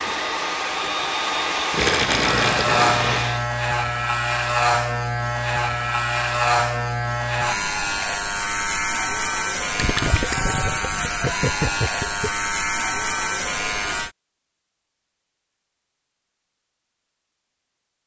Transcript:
(no speech)